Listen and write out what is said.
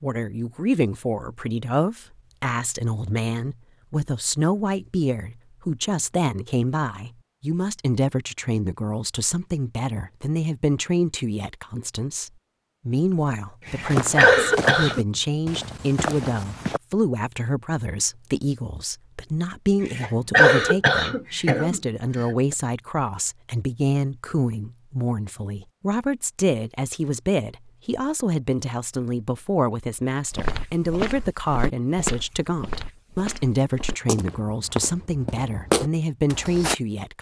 "What are you grieving for, pretty dove?" asked an old man with a snow-white beard who just then came by. "You must endeavor to train the girls to something better than they have been trained to yet, Constance." Meanwhile, the princess, who had been changed into a dove, flew after her brothers, the eagles, but not being able to overtake them, she rested under a wayside cross and began cooing mournfully. Roberts did as he was bid. He also had been to Helstonleigh before with his master and delivered the card and message to Gaunt. "Must endeavor to train the girls to something better than they have been trained to yet."